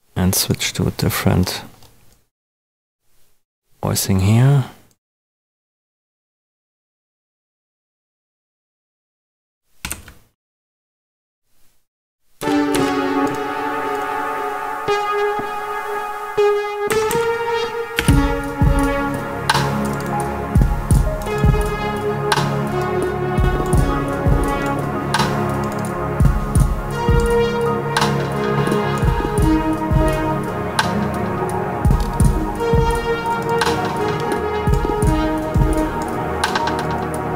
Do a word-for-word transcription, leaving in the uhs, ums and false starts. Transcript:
and switch to a different voicing here.